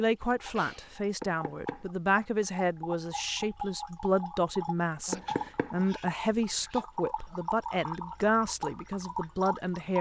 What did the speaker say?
He lay quite flat, face downward, but the back of his head was a shapeless, blood-dotted mass, and a heavy stock whip, the butt end ghastly because of the blood and hair